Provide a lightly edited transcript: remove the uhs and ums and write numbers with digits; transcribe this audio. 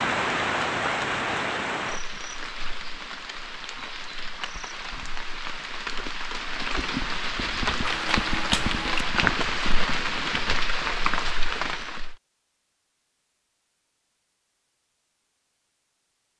(no speech)